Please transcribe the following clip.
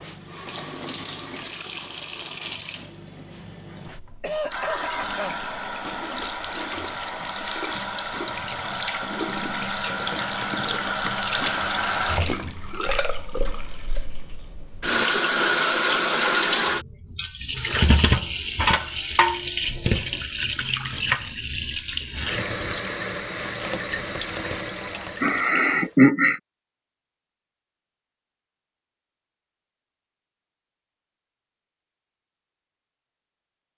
(no speech)